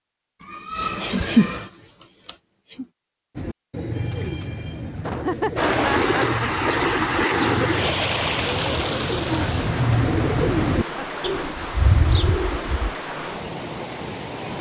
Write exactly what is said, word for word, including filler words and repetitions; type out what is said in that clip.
(no speech)